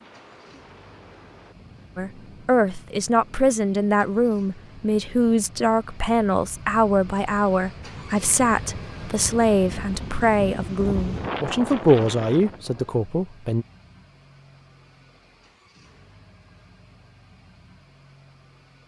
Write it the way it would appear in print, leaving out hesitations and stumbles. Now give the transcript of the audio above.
Earth is not prisoned in that room, mid whose dark panels, hour by hour, I've sat, the slave and prey of gloom. "Watching for boars, are you?" said the corporal, and